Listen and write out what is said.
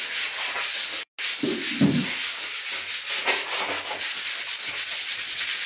(no speech)